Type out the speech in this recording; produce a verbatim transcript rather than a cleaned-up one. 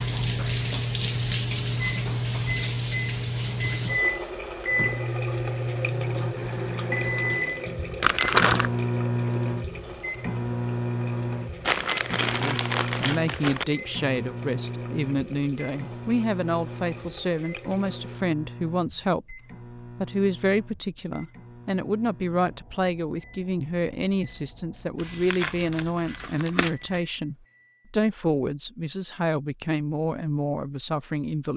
Making a deep shade of rest even at noonday. We have an old faithful servant, almost a friend, who wants help, but who is very particular, and it would not be right to plague her with giving her any assistance that would really be an annoyance and an irritation. Day forwards, Missus Hale became more and more of a suffering invalid.